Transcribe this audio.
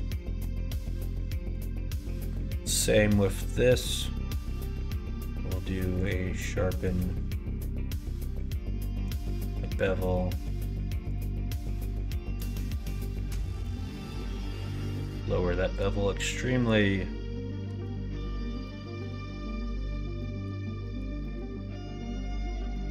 Same with this. We'll do a sharpen, a bevel, lower that bevel extremely.